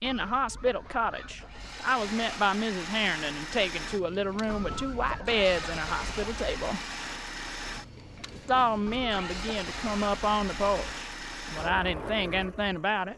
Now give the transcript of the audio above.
In the hospital cottage, I was met by Mrs. Harrington and taken to a little room with 2 white beds and a hospital table. Saw men begin to come up on the porch, but I didn't think anything about it.